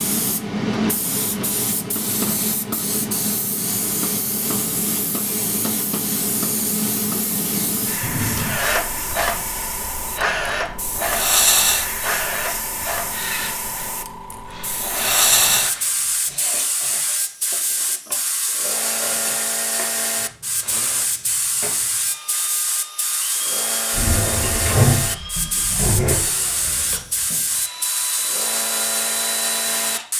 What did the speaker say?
(no speech)